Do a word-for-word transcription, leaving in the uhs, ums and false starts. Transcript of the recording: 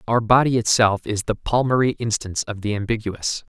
Our body itself is the palmary instance of the ambiguous.